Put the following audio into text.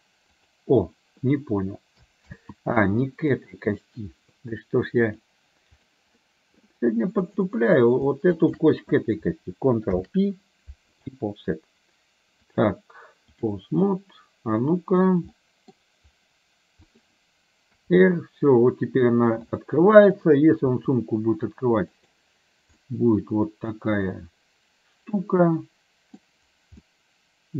О, не понял. Не к этой кости. Да что ж я сегодня подтупляю. Вот эту кость к этой кости. Ctrl-P и Offset. Так, Pause-мод. А ну-ка. R. Все, вот теперь она открывается. Если он сумку будет открывать, будет вот такая штука.